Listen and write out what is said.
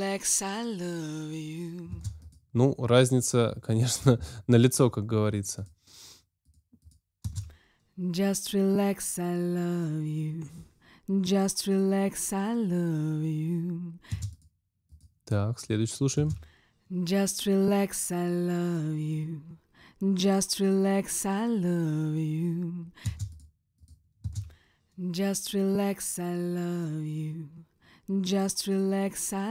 Ну, разница, конечно, налицо, как говорится. Just relax, I love you. Just relax, I love you. Так, следующий слушаем. Just relax, I love you. Just relax, I love you. Just relax, I love you. Just relax, I